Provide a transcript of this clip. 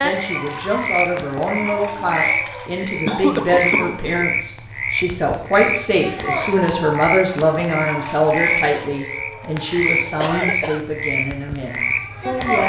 Then she would jump out of her own little cot into the big bed of her parents. She felt quite safe as soon as her mother's loving arms held her tightly, and she was sound asleep again in a minute.